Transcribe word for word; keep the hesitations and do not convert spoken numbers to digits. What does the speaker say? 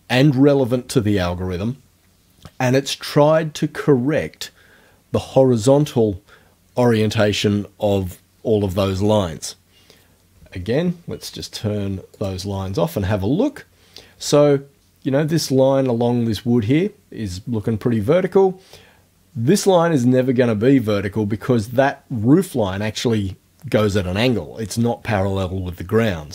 and relevant to the algorithm, and it's tried to correct the horizontal orientation of all of those lines. Again, let's just turn those lines off and have a look. So, you know, this line along this wood here is looking pretty vertical. This line is never going to be vertical because that roof line actually goes at an angle. It's not parallel with the ground.